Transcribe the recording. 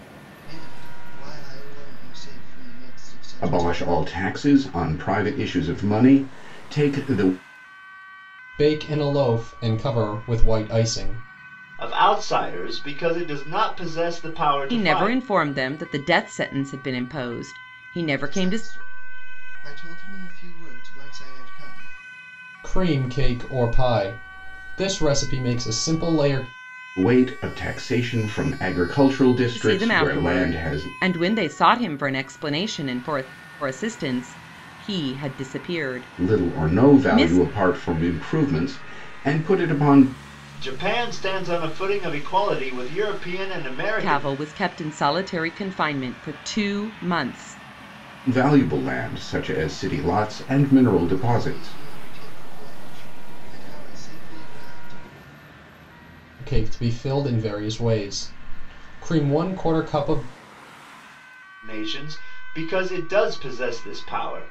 Abolish all taxes on private issues of money. Bake in a loaf and cover with white icing. Of outsiders because it does not possess the power to fight. He never informed them that the death sentence had been imposed. He never came to... I told him in a few words whence I had come. Cream cake or pie. This recipe makes a simple layer... weight of taxation from agricultural districts where land has... And when they sought him for an explanation and for assistance, he had disappeared. Little or no value apart from improvements, and put it upon... Japan stands on a footing of equality with European and American... Cavil was kept in solitary confinement for 2 months. Valuable land, such as city lots and mineral deposits. Cake to be filled in various ways. Cream 1/4 cup of... nations, because it does possess this power.